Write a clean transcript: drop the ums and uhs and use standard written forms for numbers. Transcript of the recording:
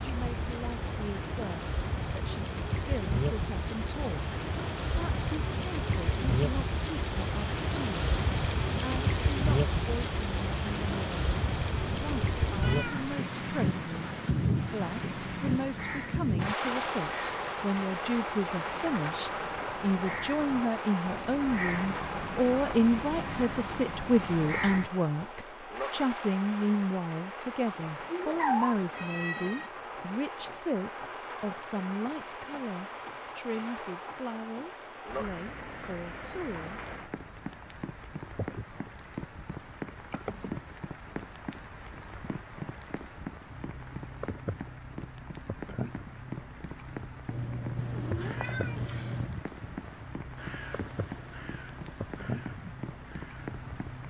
She may politely assert that she can still sit up and talk, but with hatred we cannot keep her up to it, and not voicing her in the morning. White are the most fragrant, black the most becoming to a foot. When your duties are finished, either join her in her own room or invite her to sit with you and work, chatting meanwhile together. For a married lady, rich silk of some light colour, trimmed with flowers, lace or tulle.